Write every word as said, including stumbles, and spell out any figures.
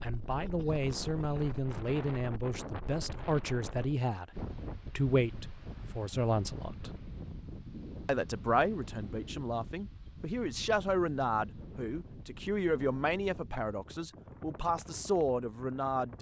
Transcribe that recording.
And by the way, Sir Maleagans laid in ambush the best archers that he had, to wait for Sir Launcelot. That to Bray, returned Beauchamp, laughing, for here is Chateau Renard, who, to cure you of your mania for paradoxes, will pass the sword of Renard